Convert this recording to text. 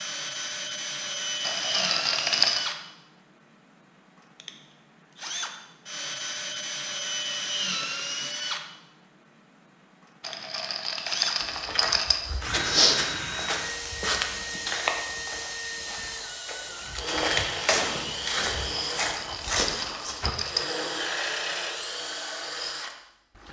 (no speech)